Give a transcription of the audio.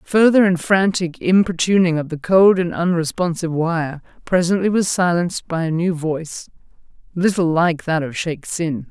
Further and frantic importuning of the cold and unresponsive wire presently was silenced by a new voice, little like that of Sheikh Sin.